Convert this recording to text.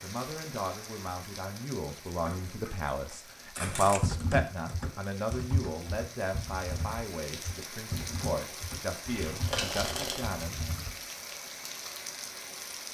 The mother and daughter were mounted on mules belonging to the palace, and whilst Fetnah on another mule led them by a byway to the prince's court, Jaafir and Justice Ganem